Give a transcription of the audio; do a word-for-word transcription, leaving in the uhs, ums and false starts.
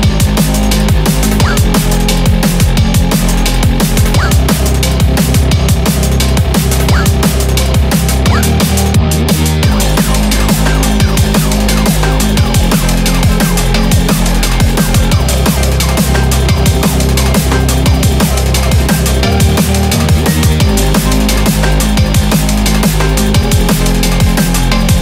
(no speech)